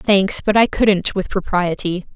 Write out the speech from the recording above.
Thanks, but I couldn't with propriety.